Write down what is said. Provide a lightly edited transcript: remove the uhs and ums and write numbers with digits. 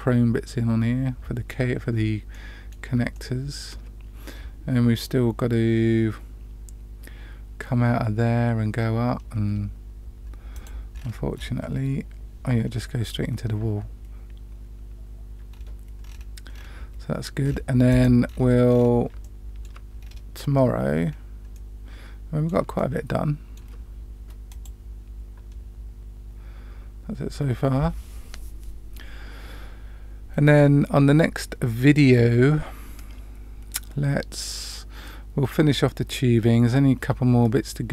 chrome bits in on here for the connectors, and we've still got to come out of there and go up, and unfortunately, oh yeah, just go straight into the wall. So that's good. And then we'll tomorrow, we've got quite a bit done. That's it so far. And then on the next video, we'll finish off the tubing. There's only a couple more bits to go.